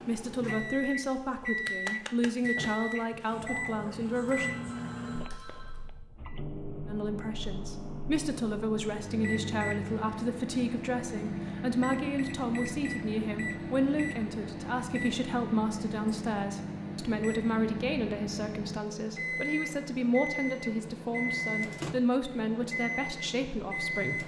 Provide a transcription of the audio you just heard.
Mr. Tulliver threw himself backward again, losing a childlike outward glance under a rush of impressions. Mr. Tulliver was resting in his chair a little after the fatigue of dressing, and Maggie and Tom were seated near him when Luke entered to ask if he should help Master downstairs. Most men would have married again under his circumstances, but he was said to be more tender to his deformed son than most men were to their best-shapen offspring.